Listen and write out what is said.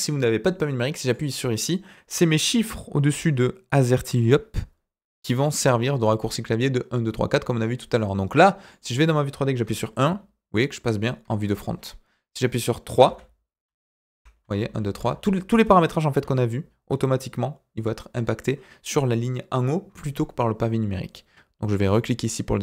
Si vous n'avez pas de panneau numérique, si j'appuie sur ici, c'est mes chiffres au-dessus de AZERTY qui vont servir de raccourci clavier de 1, 2, 3, 4 comme on a vu tout à l'heure. Donc là, si je vais dans ma vue 3D et que j'appuie sur 1, vous voyez que je passe bien en vue de front. Si j'appuie sur 3, vous voyez, 1, 2, 3, tous les paramétrages en fait qu'on a vus, automatiquement, ils vont être impactés sur la ligne en haut plutôt que par le pavé numérique. Donc je vais recliquer ici pour le